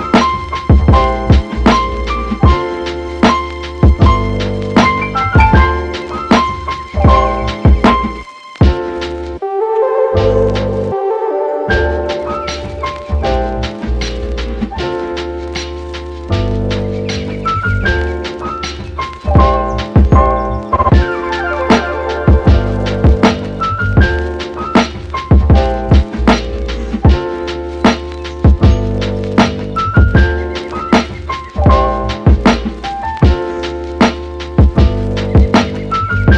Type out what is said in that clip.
(no speech)